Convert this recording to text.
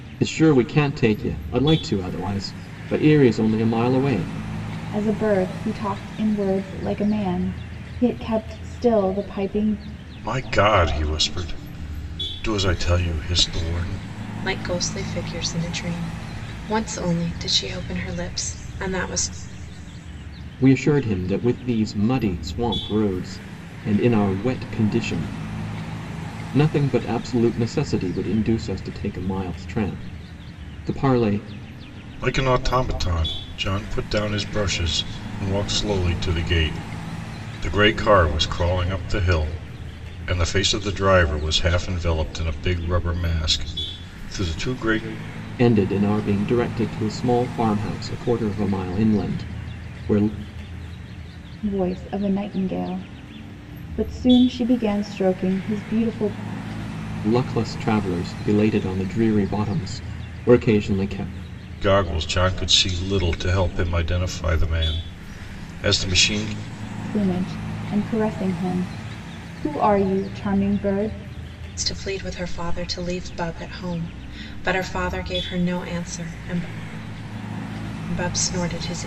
It's sure we can't take you. I'd like to otherwise, but Erie's only a mile away. As a bird who talked in words like a man, yet kept still the piping. My God, he whispered. Do as I tell you, hissed the warden. Like ghostly figures in a dream. Once only did she open her lips, and that was... We assured him that with these muddy swamp roads, and in our wet condition, nothing but absolute necessity would induce us to take a mile's tramp. To parley... Like an automaton, John put down his brushes and walked slowly to the gate. The gray car was crawling up the hill, and the face of the driver was half enveloped in a big rubber mask. Through the two great... ended in our being directed to a small farmhouse a quarter of a mile inland, where... voice of a nightingale. But soon she began stroking his beautiful... luckless travelers belated on the dreary bottoms, were occasionally kept. Goggles, John could see little to help him identify the man. As the machine... plumage, and caressing him. Who are you, charming bird? To plead with her father to leave Bub at home, but her father gave her no answer, and Bub snorted his